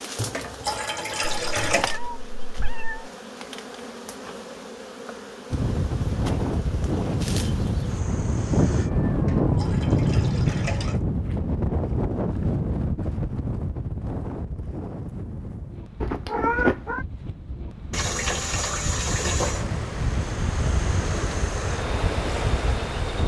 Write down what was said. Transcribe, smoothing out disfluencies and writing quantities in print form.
(no speech)